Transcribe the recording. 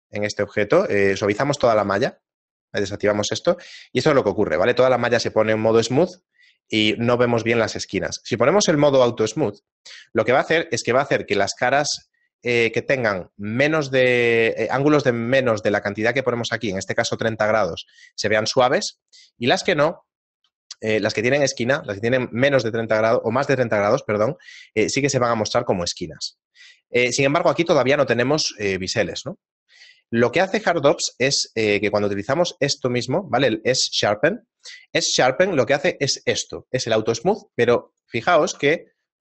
en este objeto, suavizamos toda la malla, desactivamos esto, y esto es lo que ocurre, ¿vale? Toda la malla se pone en modo smooth y no vemos bien las esquinas. Si ponemos el modo auto smooth, lo que va a hacer es que va a hacer que las caras que tengan ángulos de menos de la cantidad que ponemos aquí, en este caso 30 grados, se vean suaves, y las que no, las que tienen esquina, las que tienen menos de 30 grados, o más de 30 grados, perdón, sí que se van a mostrar como esquinas. Sin embargo, aquí todavía no tenemos biseles, ¿no? Lo que hace HardOps es que cuando utilizamos esto mismo, ¿vale? El S-Sharpen lo que hace es esto, es el Auto Smooth, pero fijaos que